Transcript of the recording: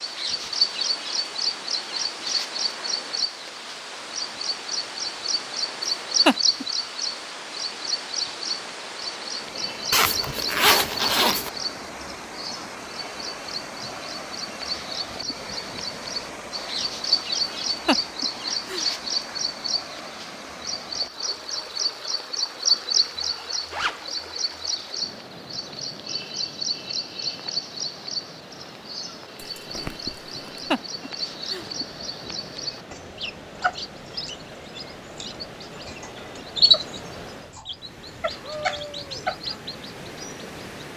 (no speech)